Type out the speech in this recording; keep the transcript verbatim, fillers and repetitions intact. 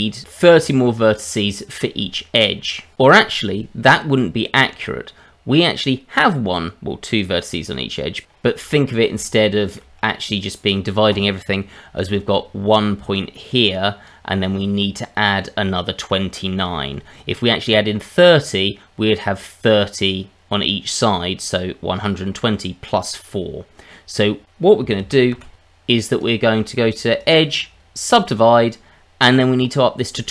need thirty more vertices for each edge. Or actually, that wouldn't be accurate. We actually have one, well, two vertices on each edge, but think of it instead of actually just being dividing everything as we've got one point here, and then we need to add another twenty-nine. If we actually add in thirty, we'd have thirty on each side, so one hundred twenty plus four. So what we're going to do is that we're going to go to edge, subdivide, and then we need to up this to